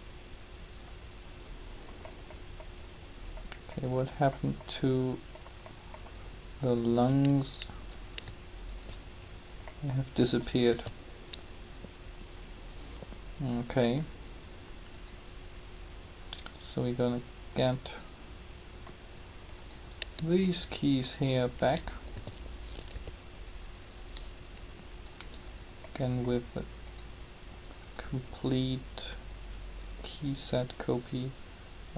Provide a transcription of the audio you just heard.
Okay, what happened to the lungs? They have disappeared. Okay. So we're gonna get these keys here back. Again with a complete key set copy